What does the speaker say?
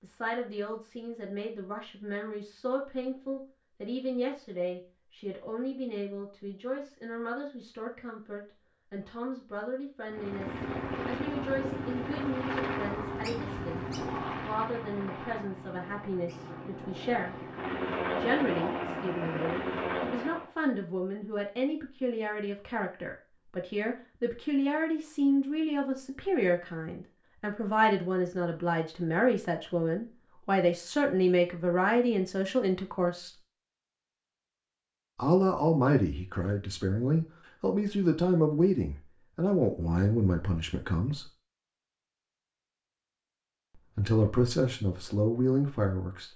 The sight of the old scenes had made the rush of memories so painful that even yesterday she had only been able to rejoice in her mother's restored comfort and Tom's brotherly friendliness as we rejoice in good news of friends at a distance, rather than in the presence of a happiness which we share. Generally, Stephen admitted, he was not fond of women who had any peculiarity of character, but here the peculiarity seemed really of a superior kind, and provided one is not obliged to marry such women, why they certainly make a variety in social intercourse. Allah Almighty, he cried despairingly, help me through the time of waiting, and I won't whine when my punishment comes. Until a procession of slow-wheeling fireworks